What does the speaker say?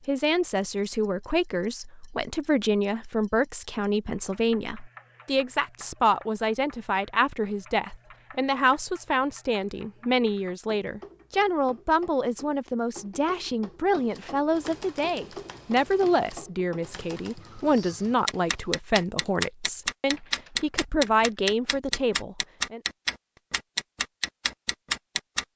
His ancestors, who were Quakers, went to Virginia from Berks County, Pennsylvania. The exact spot was identified after his death, and the house was found standing many years later. General Bumble is one of the most dashing, brilliant fellows of the day. Nevertheless, dear Miss Katy, one does not like to offend the hornets. He could provide game for the table, and